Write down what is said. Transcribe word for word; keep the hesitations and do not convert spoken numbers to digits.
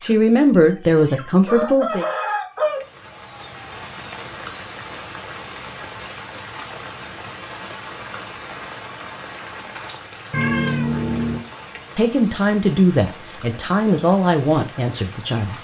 She remembered there was a comfortable thing. Taken time to do that, and time is all I want, answered the child.